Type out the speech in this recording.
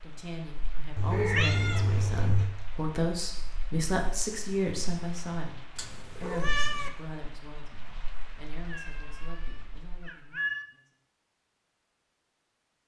Tanya, I have always loved you as my son. Porthos, we slept 6 years side by side. Aramis is your brother as well as mine, and Aramis has always loved you.